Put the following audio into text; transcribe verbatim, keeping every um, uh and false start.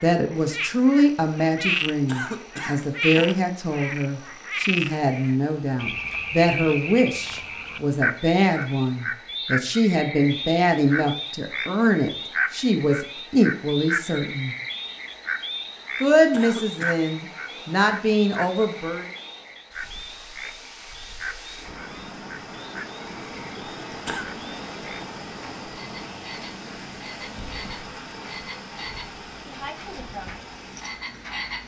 that it was truly a magic ring, as the fairy had told her. She had no doubt that her wish was a bad one, that she had been bad enough to earn it. She was equally certain. Good Missus Lynde, not being overburdened Say hi to the dog.